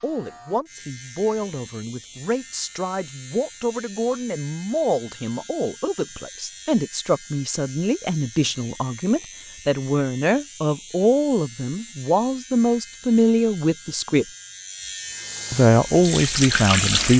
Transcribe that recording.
All at once he boiled over and with great strides walked over to Gordon and mauled him all over the place. And it struck me suddenly, an additional argument, that Werner, of all of them, was the most familiar with the script. They are always to be found in